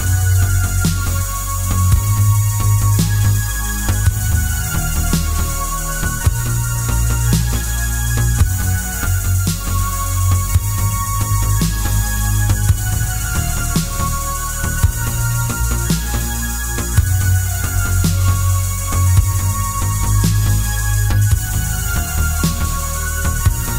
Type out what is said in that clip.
(no speech)